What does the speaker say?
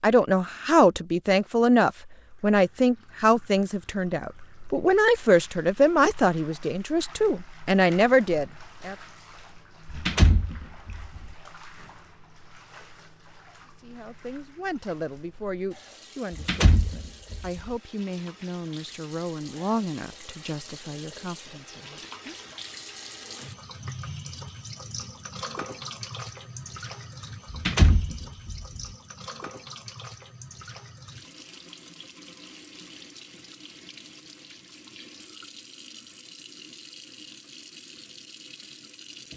I don't know how to be thankful enough when I think how things have turned out. But when I first heard of him, I thought he was dangerous too, and I never did. See how things went a little before you understand. I hope you may have known Mr. Rowan long enough to justify your confidence in him.